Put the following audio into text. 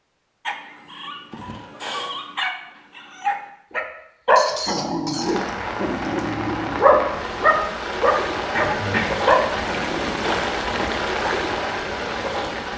(no speech)